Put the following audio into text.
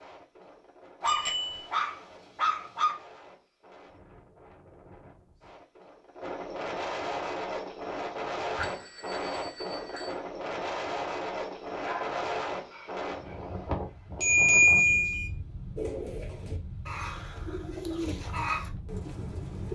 (no speech)